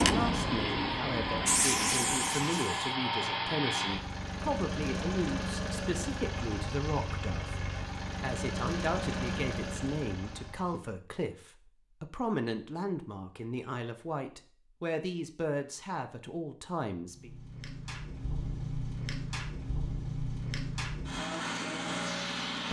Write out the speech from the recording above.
last name, however, it will be familiar to readers of Tennyson, probably alludes specifically to the rock dove, as it undoubtedly gave its name to Culver Cliff, a prominent landmark in the Isle of Wight, where these birds have at all times been.